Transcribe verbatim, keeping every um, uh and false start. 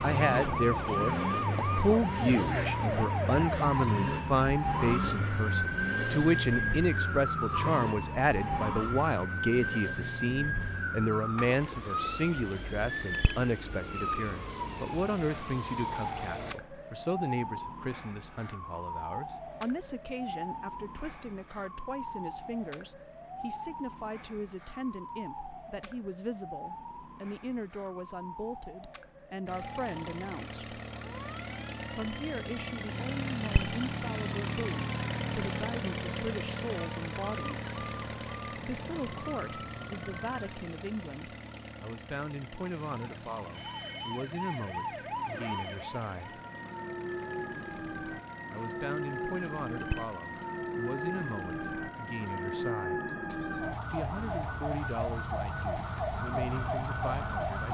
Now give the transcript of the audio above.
I had, therefore, a full view of her uncommonly fine face and person, to which an inexpressible charm was added by the wild gaiety of the scene and the romance of her singular dress and unexpected appearance. But what on earth brings you to Cub Cask? For so the neighbors have christened this hunting hall of ours. On this occasion, after twisting the card twice in his fingers, he signified to his attendant imp that he was visible, and the inner door was unbolted, and our friend announced. From here issued the only known infallible aid for the guidance of British souls and bodies. This little court is the Vatican of England. I was bound in point of honor to follow. It was in a moment to be at her side. I was bound in point of honor to follow. It was in a moment to gain at her side. The one hundred forty dollars my due, remaining from the five hundred I